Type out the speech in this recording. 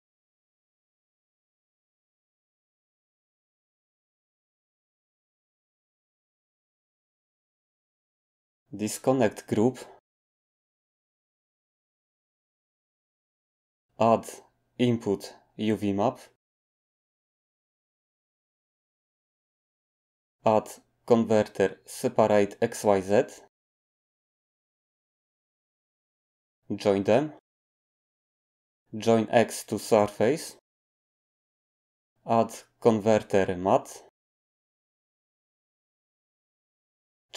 Disconnect group. Add input UV map. Add converter separate XYZ. Join them. Join X to surface. Add converter matte.